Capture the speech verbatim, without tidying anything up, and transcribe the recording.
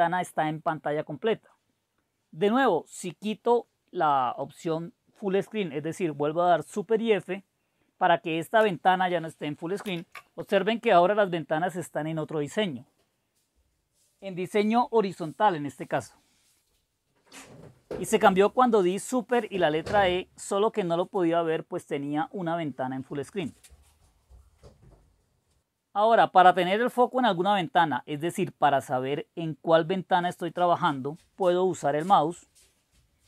ventana está en pantalla completa. De nuevo, si quito la opción Full Screen, es decir, vuelvo a dar Super y F para que esta ventana ya no esté en Full Screen, observen que ahora las ventanas están en otro diseño. En diseño horizontal en este caso. Y se cambió cuando di Super y la letra E, solo que no lo podía ver pues tenía una ventana en Full Screen. Ahora, para tener el foco en alguna ventana, es decir, para saber en cuál ventana estoy trabajando, puedo usar el mouse